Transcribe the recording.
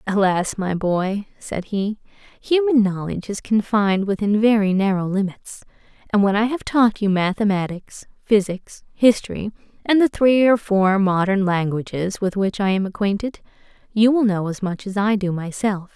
"Alas, my boy," said he, "human knowledge is confined within very narrow limits, and when I have taught you mathematics, physics, history, and the 3 or 4 modern languages with which I am acquainted, you will know as much as I do myself.